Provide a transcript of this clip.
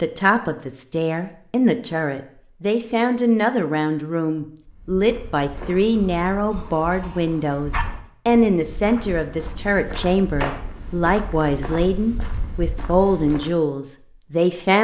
the top of the stair, in the turret, they found another round room, lit by 3 narrow barred windows, and in the center of this turret chamber, likewise laden with gold and jewels, they found